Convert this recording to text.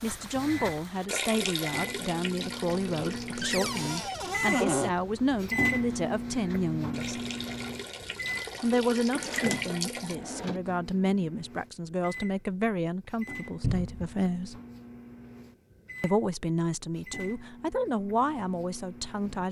Mr. John Ball had a stable yard down near the Crawley Road at the Short Lane, and his sow was known to have a litter of 10 young ones. And there was enough truth in this in regard to many of Miss Braxton's girls to make a very uncomfortable state of affairs. They've always been nice to me too. I don't know why I'm always so tongue-tied